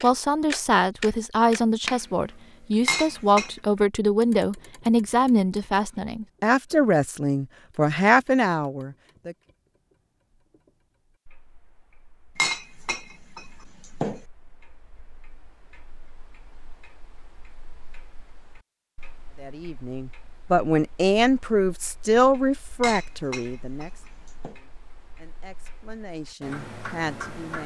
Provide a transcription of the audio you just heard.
While Saunders sat with his eyes on the chessboard, Eustace walked over to the window and examined the fastening. After wrestling for half an hour, that evening, but when Anne proved still refractory the next day, an explanation had to be made.